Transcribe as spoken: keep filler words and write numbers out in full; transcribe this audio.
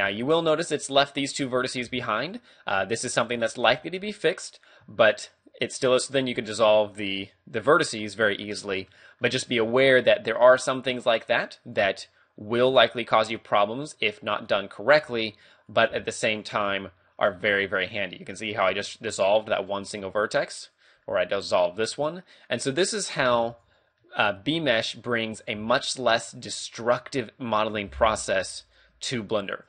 Now you will notice it's left these two vertices behind. Uh, this is something that's likely to be fixed, but it still is. Then you can dissolve the, the vertices very easily, but just be aware that there are some things like that that will likely cause you problems if not done correctly, but at the same time are very, very handy. You can see how I just dissolved that one single vertex, or I dissolved this one. And so this is how uh, B Mesh brings a much less destructive modeling process to Blender.